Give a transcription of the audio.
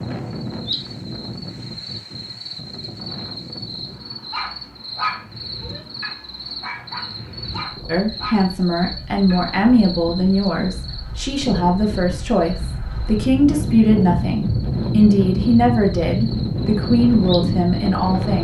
Handsomer and more amiable than yours, she shall have the first choice." The king disputed nothing. Indeed, he never did. The queen ruled him in all things.